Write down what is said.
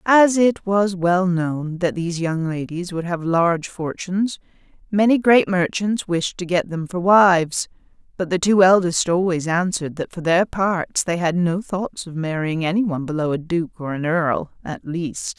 As it was well known that these young ladies would have large fortunes, many great merchants wished to get them for wives, but the 2 eldest always answered that for their parts they had no thoughts of marrying anyone below a duke or an earl, at least.